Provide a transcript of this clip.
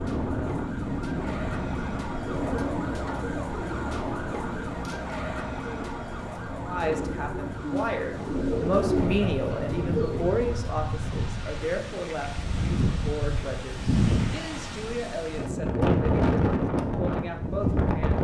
To have them acquired. The most menial and even laborious offices are therefore left to poor drudges. It is Julia Elliott said one day, holding out both her hands.